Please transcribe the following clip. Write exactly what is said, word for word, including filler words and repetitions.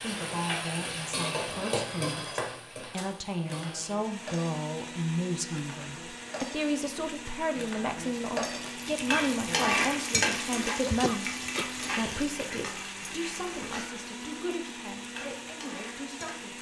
Think of all that inside the first act in a town so dull and news hungry. A theory is a sort of parody in the maxim of get money, my son, honestly if you can, but get money. My precept is do something, my sister, do good if you can, but anyway, do something.